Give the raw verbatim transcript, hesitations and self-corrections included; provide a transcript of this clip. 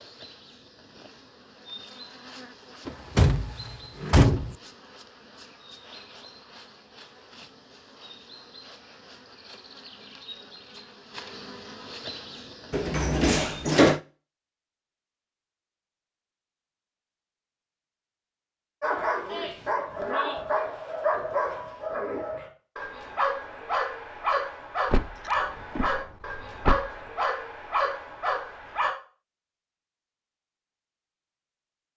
(no speech)